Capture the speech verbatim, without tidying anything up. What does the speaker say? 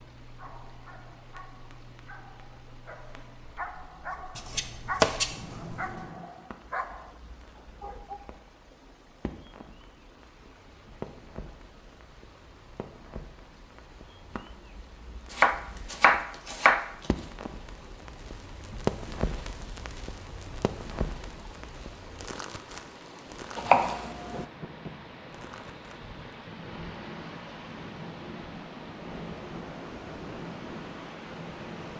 (no speech)